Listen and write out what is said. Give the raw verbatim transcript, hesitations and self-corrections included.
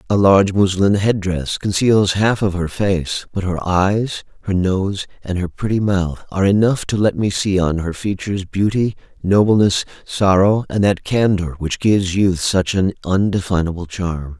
A large muslin headdress conceals half of her face, but her eyes, her nose, and her pretty mouth are enough to let me see on her features beauty, nobleness, sorrow, and that candor which gives youth such an undefinable charm.